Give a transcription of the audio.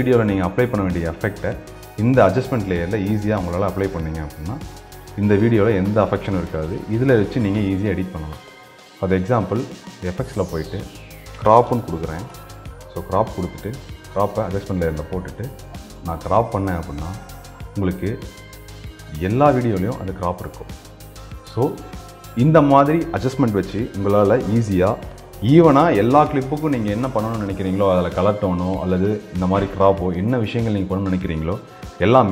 வீடியோவில் நீங்கள் அப்ளை பண்ண வேண்டிய எஃபெக்ட்டை இந்த அட்ஜஸ்ட்மெண்ட் லேயரில் ஈஸியாக உங்களால் அப்ளை பண்ணிங்க அப்படின்னா இந்த வீடியோவில் எந்த அஃபெக்ஷனும் இருக்காது. இதில் வச்சு நீங்கள் ஈஸியாக எடிட் பண்ணலாம். ஃபார் எக்ஸாம்பிள் எஃபெக்ட்ஸில் போயிட்டு க்ராப்புன்னு கொடுக்குறேன். ஸோ க்ராப் கொடுத்துட்டு க்ராப்பை அட்ஜஸ்ட்மெண்ட் லேயரில் போட்டுட்டு நான் க்ராப் பண்ணேன் அப்படின்னா உங்களுக்கு எல்லா வீடியோலையும் அது க்ராப் இருக்கும். ஸோ இந்த மாதிரி அட்ஜஸ்ட்மெண்ட் வச்சு உங்களால் ஈஸியாக ஈவனாக எல்லா கிளிப்புக்கும் நீங்கள் என்ன பண்ணணும்னு நினைக்கிறீங்களோ அதில் கலர் டோனோ அல்லது இந்த மாதிரி க்ராப்போ என்ன விஷயங்கள் நீங்கள் பண்ணணும்னு நினைக்கிறீங்களோ எல்லாம்